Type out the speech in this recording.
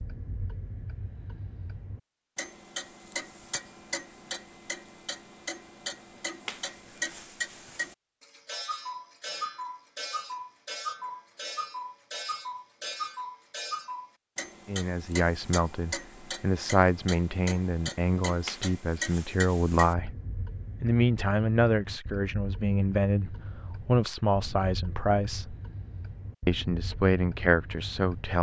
And as the ice melted, and the sides maintained an angle as steep as the material would lie. In the meantime, another excursion was being invented, one of small size and price. Displayed in characters so telling